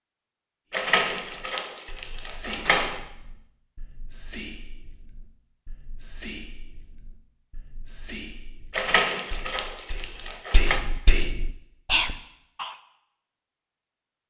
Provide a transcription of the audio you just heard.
(no speech)